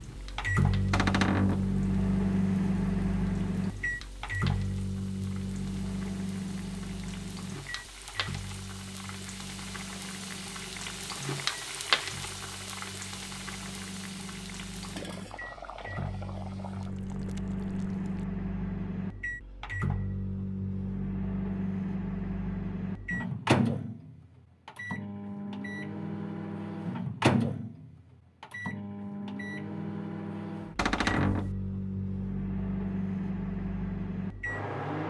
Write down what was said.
(no speech)